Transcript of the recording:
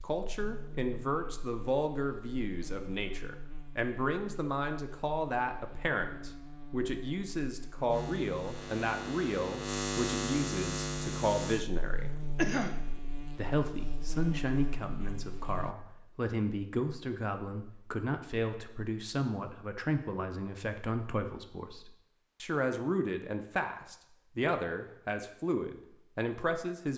Culture inverts the vulgar views of nature, and brings the mind to call that apparent, which it uses to call real, and that real, which it uses to call visionary. The healthy, sunshiny countenance of Carl, let him be ghost or goblin, could not fail to produce somewhat of a tranquilizing effect on Teufelsbürst. As rooted and fast, the other as fluid, and impresses his